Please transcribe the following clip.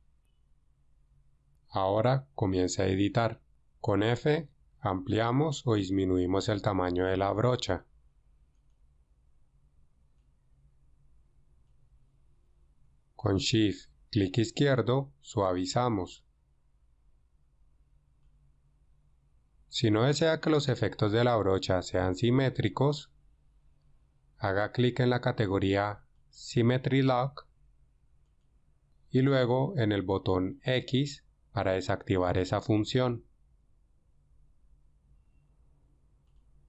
Ahora comience a editar. Con F ampliamos o disminuimos el tamaño de la brocha. Con Shift, clic izquierdo, suavizamos. Si no desea que los efectos de la brocha sean simétricos, haga clic en la categoría Symmetry Lock y luego en el botón X para desactivar esa función.